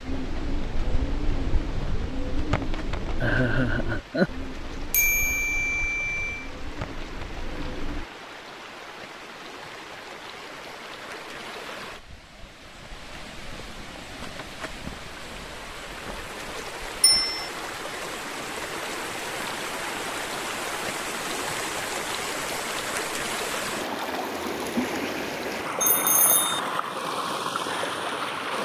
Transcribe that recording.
(no speech)